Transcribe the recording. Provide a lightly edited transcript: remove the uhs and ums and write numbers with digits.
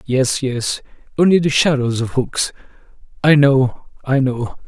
Yes, only the shadows of hooks. I know.